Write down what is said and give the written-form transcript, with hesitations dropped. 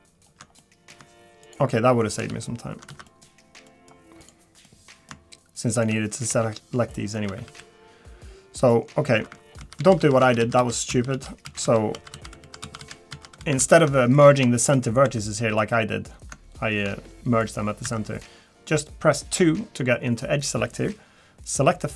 Okay, that would have saved me some time, since I needed to select these anyway. So, okay, don't do what I did, that was stupid. So, instead of merging the center vertices here like I did, I merged them at the center. Just press 2 to get into edge select here. Select the